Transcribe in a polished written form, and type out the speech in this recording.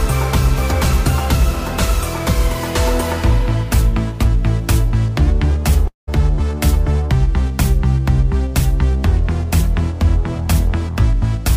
(no speech)